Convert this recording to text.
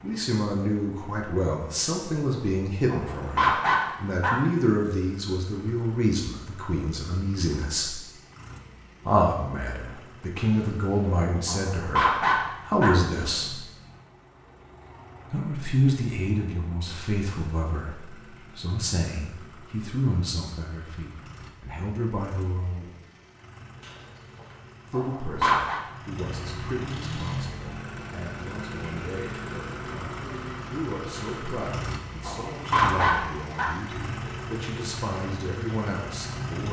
Lissima knew quite well that something was being hidden from her, and that neither of these was the real reason of the Queen's uneasiness. "Ah, madam," the King of the Gold Mine said to her, "how is this? Don't refuse the aid of your most faithful lover." So saying, he threw himself at her feet and held her by the robe. The little person, who was as pretty as possible, and was one day grew up so proud and so much in love with her own beauty that she despised everyone else.